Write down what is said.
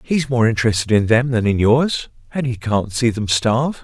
He's more interested in them than in yours, and he can't see them starve.